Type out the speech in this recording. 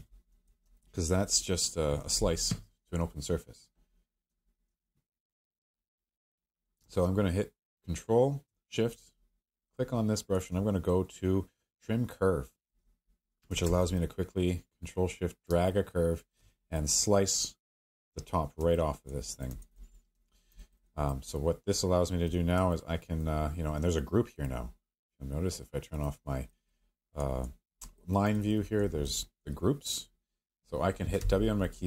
because that's just a slice to an open surface. So I'm going to hit Control, Shift, click on this brush, and I'm going to go to Trim Curve, which allows me to quickly Control, Shift, drag a curve, and slice the top right off of this thing. So what this allows me to do now is I can, and there's a group here now. You'll notice if I turn off my line view here, there's the groups. So I can hit W on my keyboard